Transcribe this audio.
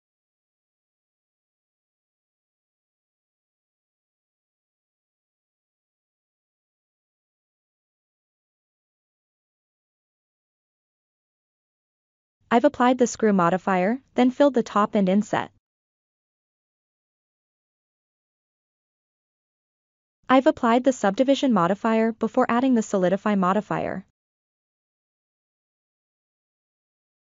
I've applied the screw modifier, then filled the top end inset. I've applied the subdivision modifier before adding the solidify modifier.